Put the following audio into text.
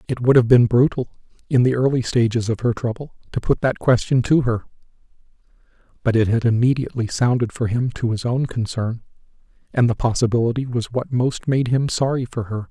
It would have been brutal, in the early stages of her trouble, to put that question to her. But it had immediately sounded for him to his own concern, and the possibility was what most made him sorry for her.